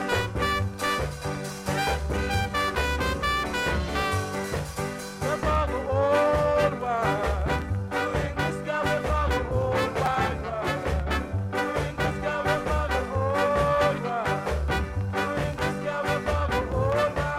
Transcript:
(no speech)